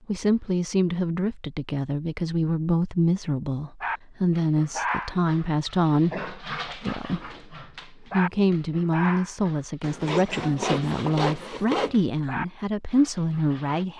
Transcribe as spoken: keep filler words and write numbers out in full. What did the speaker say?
We simply seemed to have drifted together because we were both miserable. And then as the time passed on, well, you came to be my only solace against the wretchedness of that life. Raggedy Ann had a pencil in her rag